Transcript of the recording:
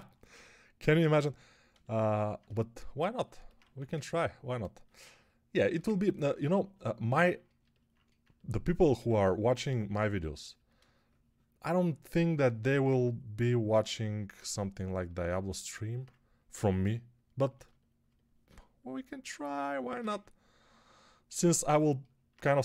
Can you imagine? But why not? We can try. Why not? Yeah, it will be, you know, the people who are watching my videos, I don't think that they will be watching something like Diablo stream from me, but we can try. Why not? Since I will